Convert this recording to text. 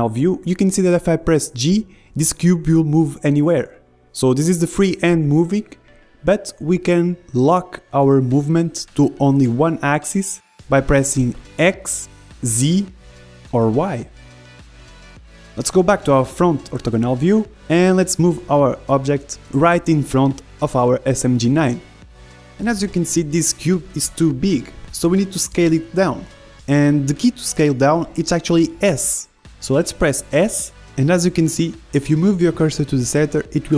Now view, you can see that if I press G, this cube will move anywhere. So this is the free hand moving, but we can lock our movement to only one axis by pressing X, Z or Y. Let's go back to our front orthogonal view and let's move our object right in front of our SMG9. And as you can see, this cube is too big, so we need to scale it down. And the key to scale down is actually S. So let's press S, and as you can see, if you move your cursor to the center, it will